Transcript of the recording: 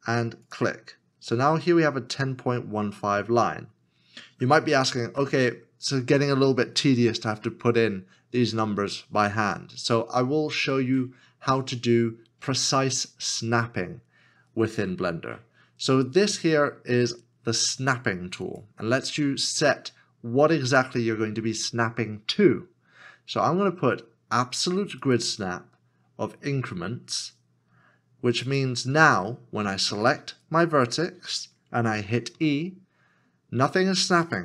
and click. So now here we have a 10.15 line. You might be asking, okay, so getting a little bit tedious to have to put in these numbers by hand. So I will show you how to do precise snapping within Blender. So this here is the snapping tool, and lets you set what exactly you're going to be snapping to. So I'm going to put absolute grid snap of increments, which means now when I select my vertex and I hit E, nothing is snapping.